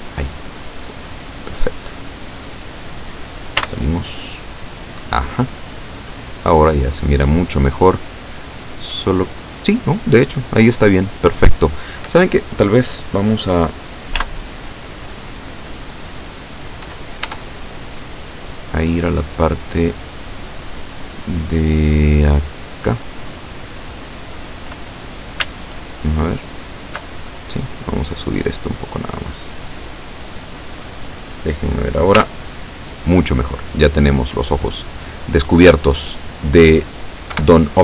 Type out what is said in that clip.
Ahí. Perfecto. Salimos. Ajá. Ahora ya se mira mucho mejor. Solo... sí, ¿no? De hecho, ahí está bien. Perfecto. ¿Saben qué? Tal vez vamos a... ir a la parte de acá. A ver. Sí, vamos a subir esto un poco nada más. Déjenme ver ahora. Mucho mejor. Ya tenemos los ojos descubiertos de Don